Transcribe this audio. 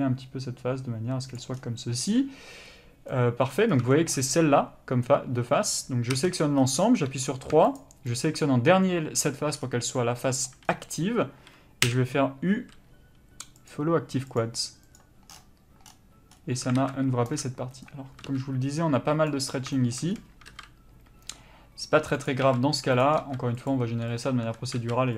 un petit peu cette face de manière à ce qu'elle soit comme ceci. Parfait, donc vous voyez que c'est celle-là comme de face. Donc je sélectionne l'ensemble, j'appuie sur 3, je sélectionne en dernier cette face pour qu'elle soit la face active, et je vais faire U, Follow Active Quads. Et ça m'a unwrappé cette partie. Alors comme je vous le disais, on a pas mal de stretching ici. C'est pas très grave dans ce cas-là. Encore une fois, on va générer ça de manière procédurale.